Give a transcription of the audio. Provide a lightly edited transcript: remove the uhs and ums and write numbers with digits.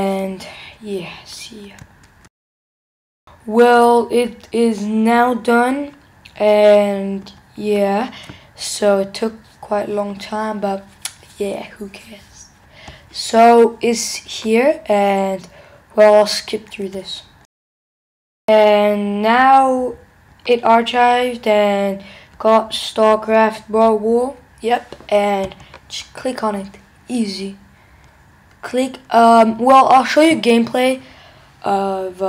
And yeah, see. Well, it is now done, and yeah, so it took quite a long time, but yeah, who cares? So it's here, and well, I'll skip through this. And now it archived and got StarCraft Brawl War. Yep, and just click on it. Easy. Click. Well, I'll show you gameplay of